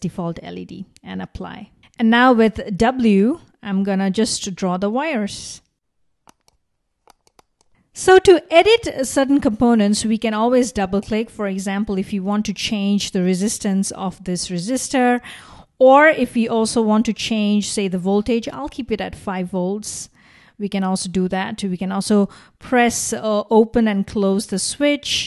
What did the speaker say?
default LED and apply. And now with W, I'm gonna just draw the wires. So to edit certain components, we can always double click. For example, if you want to change the resistance of this resistor, or if we also want to change, say, the voltage, I'll keep it at 5 volts. We can also do that. We can also press open and close the switch.